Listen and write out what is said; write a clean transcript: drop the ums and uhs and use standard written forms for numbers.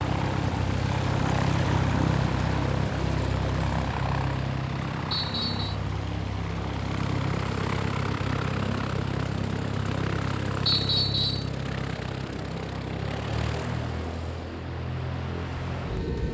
(no speech)